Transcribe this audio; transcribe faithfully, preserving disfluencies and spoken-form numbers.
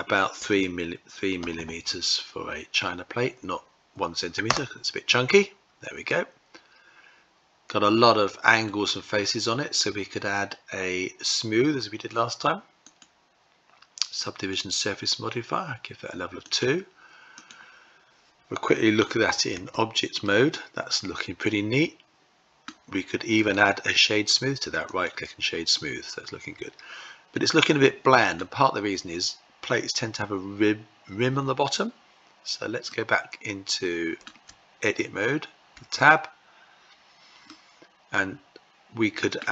about three, milli three millimeters for a china plate, not one centimeter. It's a bit chunky. There we go. Got a lot of angles and faces on it, so we could add a smooth as we did last time. Subdivision surface modifier, give that a level of two. We'll quickly look at that in object mode. That's looking pretty neat. We could even add a shade smooth to that, right click and shade smooth. So that's looking good. But it's looking a bit bland, and part of the reason is plates tend to have a rim, rim on the bottom. So let's go back into edit mode, the tab, and we could